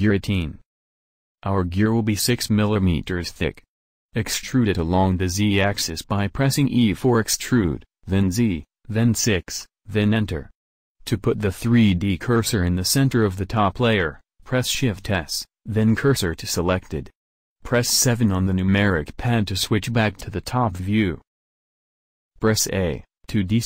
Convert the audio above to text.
Guillotine. Our gear will be 6 mm thick. Extrude it along the Z-axis by pressing E for extrude, then Z, then 6, then enter. To put the 3D cursor in the center of the top layer, press Shift-S, then cursor to selected. Press 7 on the numeric pad to switch back to the top view. Press A, to